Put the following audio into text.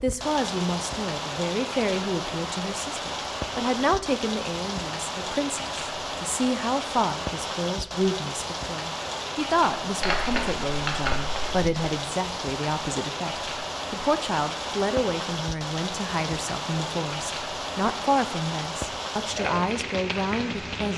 This was, we must know, the very fairy who appeared to her sister, but had now taken the air and dress of a princess, to see how far his girl's rudeness would go. He thought this would comfort William John, but it had exactly the opposite effect. The poor child fled away from her and went to hide herself in the forest. Not far from thence, her eyes grow round with pleasure.